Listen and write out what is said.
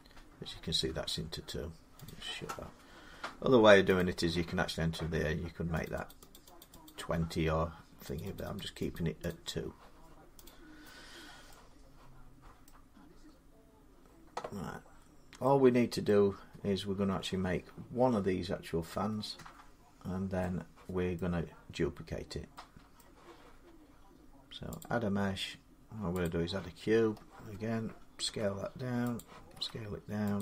As you can see, that's into 2. Shut that. Other way of doing it is you can actually enter there. You could make that 20 or thingy, but I'm just keeping it at 2. Right. All we need to do is we're going to actually make one of these actual fans, and then we're going to duplicate it. So add a mesh. What I'm going to do is add a cube again, scale that down, scale it down.